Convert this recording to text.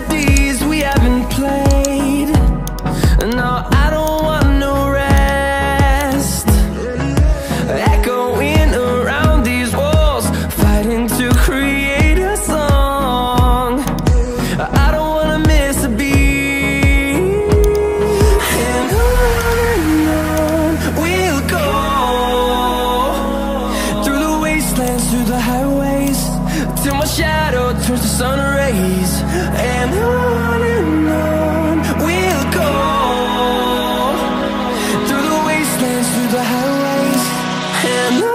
These we haven't played. No, I don't want no rest. Echoing around these walls, fighting to create a song. I don't wanna miss a beat. And on we'll go, through the wastelands, through the highways, till my shadow turns to sun rays. And on we'll go, through the wastelands, through the highways, and on.